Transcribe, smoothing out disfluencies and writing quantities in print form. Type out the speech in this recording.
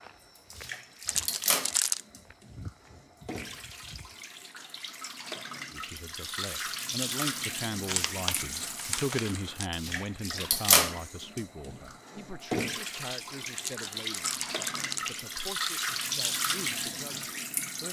Which he had just left, and at length the candle was lighted. He took it in his hand and went into the parlour like a sleepwalker. He portrayed his characters instead of ladies, but the portrait itself is the judgment.